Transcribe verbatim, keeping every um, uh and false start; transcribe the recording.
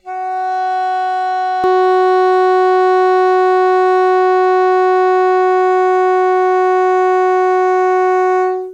(no speech)